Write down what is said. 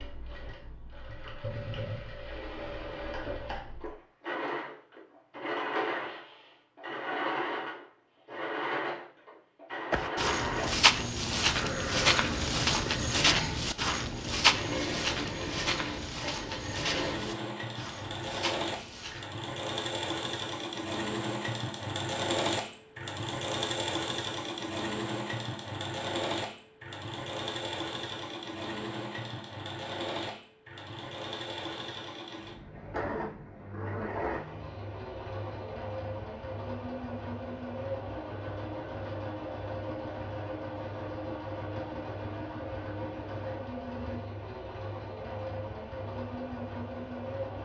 (no speech)